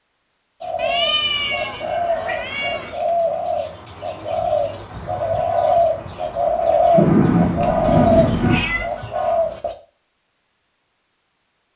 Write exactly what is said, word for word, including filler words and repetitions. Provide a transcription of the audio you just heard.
(no speech)